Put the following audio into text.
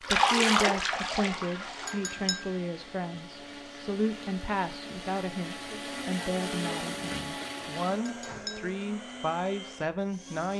But she and Death acquainted meet tranquilly as friends, salute and pass without a hint, and bear the matter in. 1, 3, 5, 7, 9.